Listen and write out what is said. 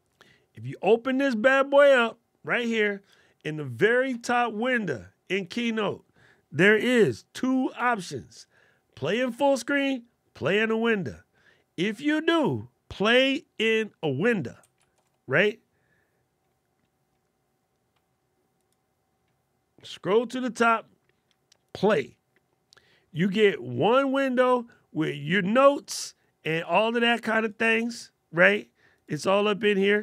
If you open this bad boy up right here, in the very top window in Keynote, there is 2 options. Play in full screen, play in a window. If you do play in a window, right? Scroll to the top, play. You get one window with your notes and all of that kind of things, right? It's all up in here.